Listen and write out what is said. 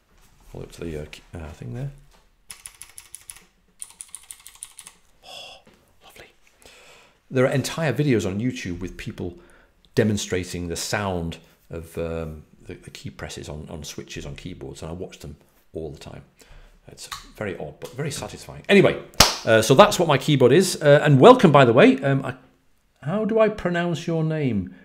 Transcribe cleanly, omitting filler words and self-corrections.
Hold up to the thing there. Oh, lovely. There are entire videos on YouTube with people demonstrating the sound of the key presses on switches on keyboards, and I watch them all the time. It's very odd, but very satisfying. Anyway, so that's what my keyboard is. And welcome, by the way. How do I pronounce your name?